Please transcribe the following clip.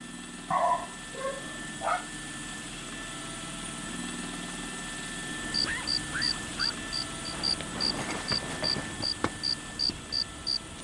(no speech)